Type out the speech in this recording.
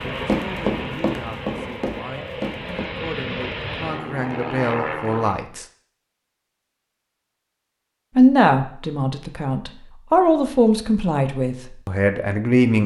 Rang the bell for light. "And now," demanded the Count, "are all the forms complied with?" Head and gleaming